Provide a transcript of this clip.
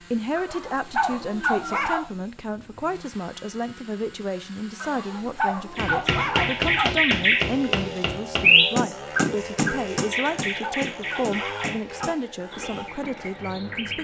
Inherited aptitudes and traits of temperament count for quite as much as length of habituation in deciding what range of habits will come to dominate any individual's scheme of life. The ability to pay is likely to take the form of an expenditure for some accredited line of conspicuous